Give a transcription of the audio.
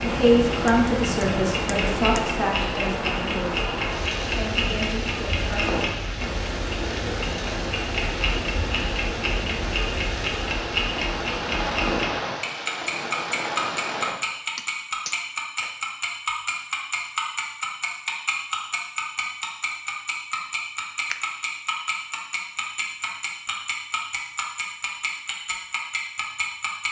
The haze clung to the surface where the soft sack air particles and began to split.